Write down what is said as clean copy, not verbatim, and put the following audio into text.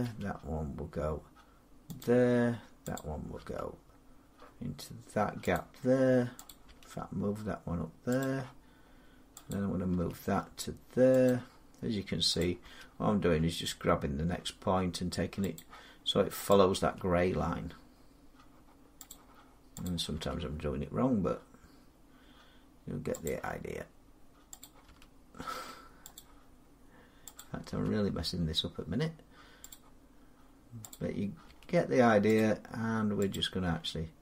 that one will go there, that one will go into that gap there. In fact, move that one up there. Then I'm going to move that to there. As you can see, what I'm doing is just grabbing the next point and taking it so it follows that grey line. And sometimes I'm doing it wrong, but you'll get the idea. In fact, I'm really messing this up at the minute. But you get the idea, and we're just going to actually